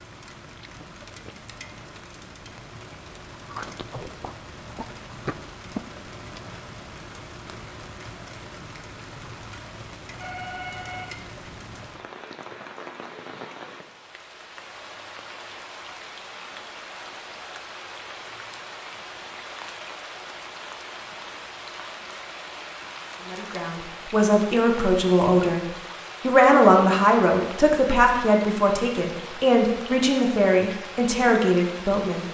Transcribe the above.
The muddy ground was of irreproachable odor. He ran along the high road, took the path he had before taken, and, reaching the ferry, interrogated the boatman.